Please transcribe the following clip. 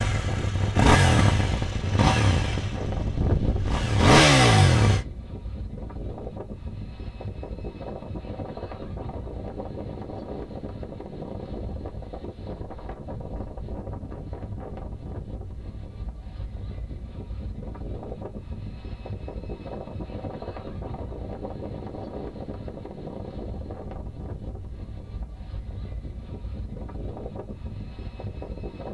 (no speech)